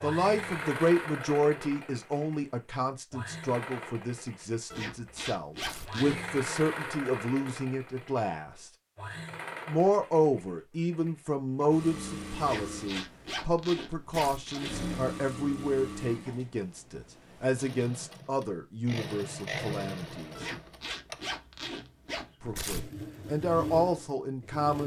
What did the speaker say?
The life of the great majority is only a constant struggle for this existence itself, with the certainty of losing it at last. Moreover, even from motives of policy, public precautions are everywhere taken against it, as against other universal calamities, and are also in common